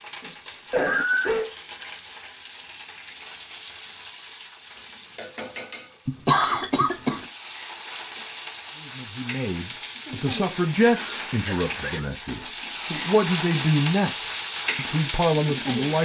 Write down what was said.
Made. The suffragettes interrupted the nephew. What did they do next? Pre-Parliament